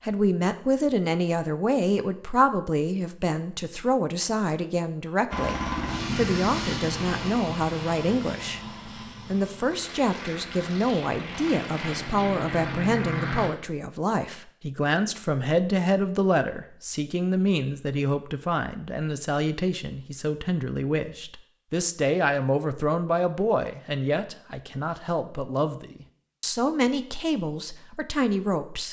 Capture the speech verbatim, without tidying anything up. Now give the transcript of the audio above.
Had we met with it in any other way, it would probably have been to throw it aside again directly, for the author does not know how to write English, and the first chapters give no idea of his power of apprehending the poetry of life. He glanced from head to head of the letter, seeking the means that he hoped to find, and the salutation he so tenderly wished. "This day I am overthrown by a boy, and yet I cannot help but love thee." So many cables are tiny ropes.